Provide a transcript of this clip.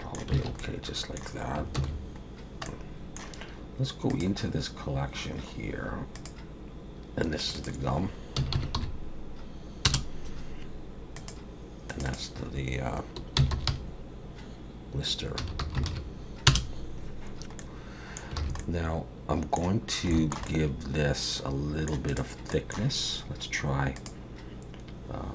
Probably okay, just like that. Let's go into this collection here. And this is the gum. And that's the blister. Now I'm going to give this a little bit of thickness. Let's try